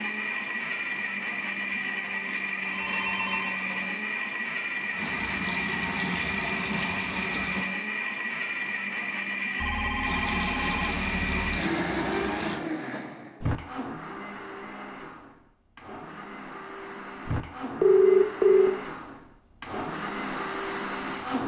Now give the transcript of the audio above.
(no speech)